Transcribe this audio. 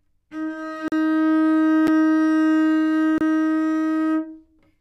(no speech)